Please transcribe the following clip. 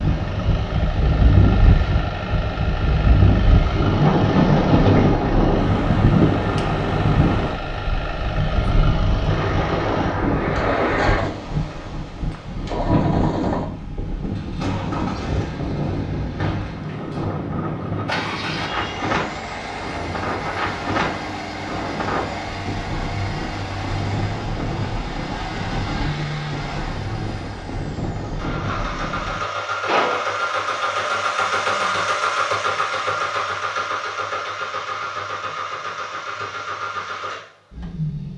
(no speech)